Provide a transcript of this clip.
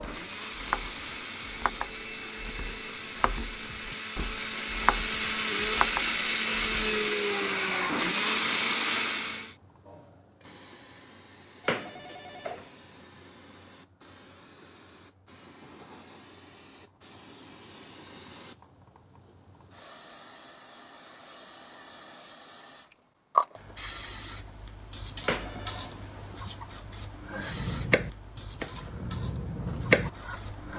(no speech)